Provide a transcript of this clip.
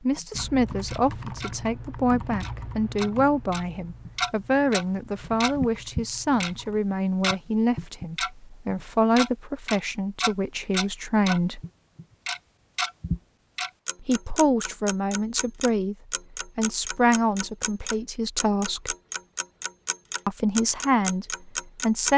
Mr. Smithers offered to take the boy back and do well by him, averring that the father wished his son to remain where he left him, and follow the profession to which he was trained. He paused for a moment to breathe, and sprang on to complete his task. In his hand, and